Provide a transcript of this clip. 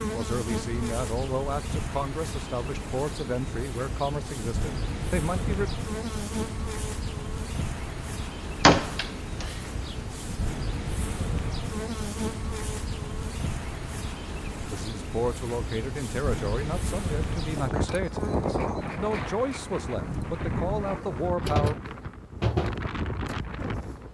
was early seen that although acts of Congress established ports of entry where commerce existed, they might be These ports were located in territory not subject to the United States. No choice was left but to call out the war power.